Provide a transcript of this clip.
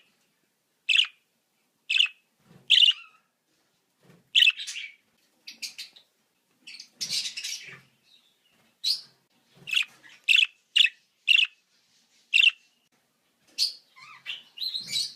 (no speech)